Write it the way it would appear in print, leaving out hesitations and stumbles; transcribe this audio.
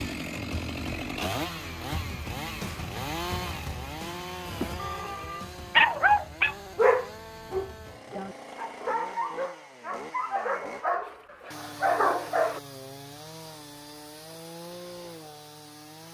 (no speech)